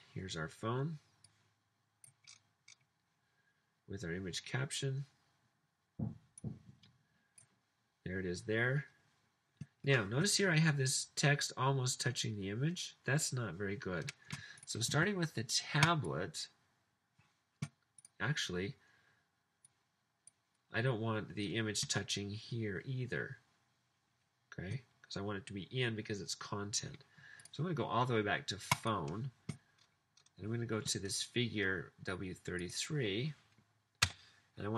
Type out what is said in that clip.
Here's our phone with our image caption. There it is there. Now, notice here I have this text almost touching the image. That's not very good. So starting with the tablet, actually, I don't want the image touching here either. Okay? Because I want it to be in because it's content. So I'm going to go all the way back to phone. And I'm going to go to this figure W33.